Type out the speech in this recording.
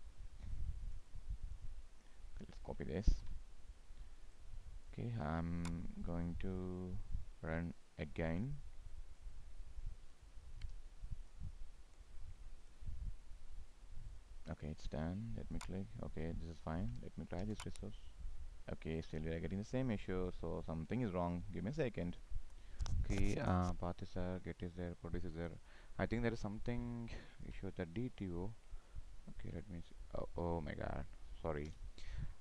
Let's copy this. Okay, I'm going to run again. Okay, it's done. Let me click. Okay, this is fine. Let me try this resource. Okay, still we are getting the same issue, so something is wrong. Give me a second. Okay, path is there, get is there, produce is there. I think there is something issue with the DTO. Okay, let me see. Oh my god, sorry.